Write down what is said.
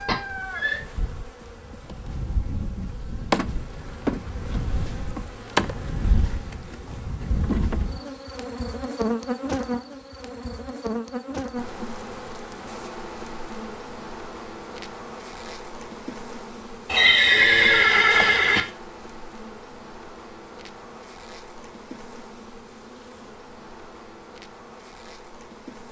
(no speech)